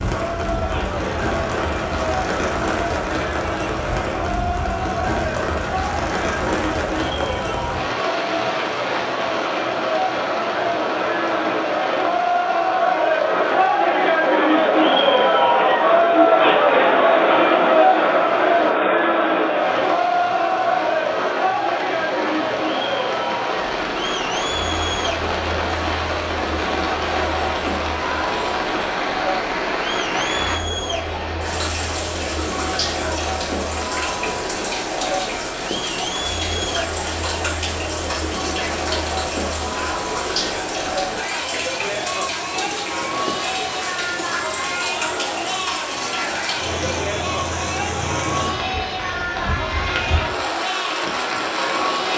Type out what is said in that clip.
(no speech)